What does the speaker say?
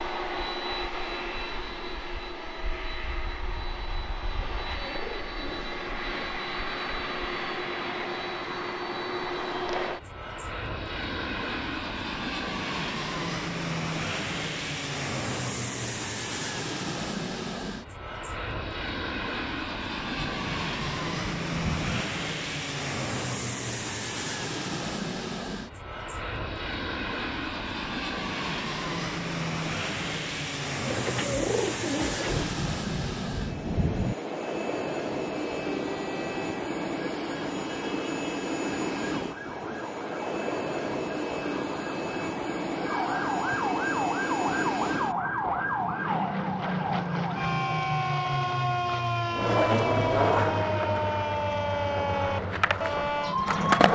(no speech)